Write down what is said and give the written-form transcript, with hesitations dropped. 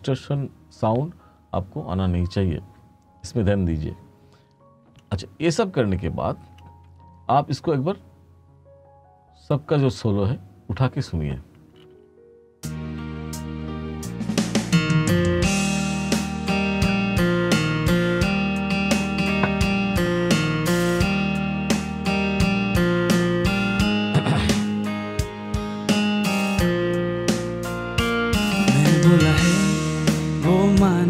Distortion sound आपको आना नहीं चाहिए, इसमें ध्यान दीजिए। अच्छा, ये सब करने के बाद आप इसको एक बार सबका जो सोलो है उठा के सुनिए। बोला है वो मान